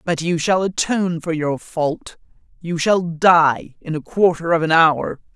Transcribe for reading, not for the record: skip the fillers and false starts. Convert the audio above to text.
But you shall atone for your fault. You shall die in 1/4 of an hour.